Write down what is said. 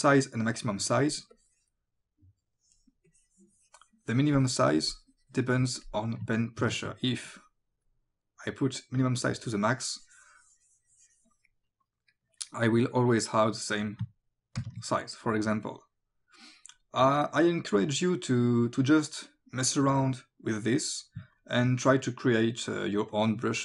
size and the maximum size. The minimum size depends on pen pressure. If I put minimum size to the max, I will always have the same size, for example. I encourage you to just mess around with this and try to create your own brush